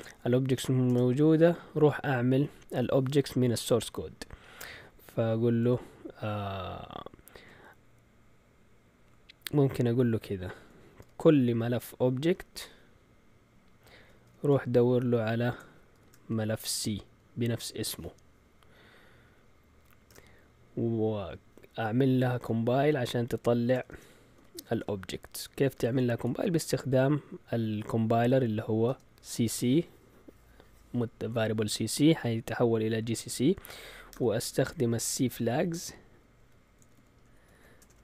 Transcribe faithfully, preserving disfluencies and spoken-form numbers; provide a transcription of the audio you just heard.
الاوبجكتس موجودة، روح اعمل الاوبجكتس من السورس كود. فاقول له آه ممكن اقول له كده كل ملف اوبجكت روح دور له على ملف سي بنفس اسمه، واعمل لها كومبايل عشان تطلع الاوبجكت. كيف تعمل لها كومبايل؟ باستخدام الكومبايلر اللي هو سي سي variable سي سي حيتحول الى جي سي سي، واستخدم السي فلاجز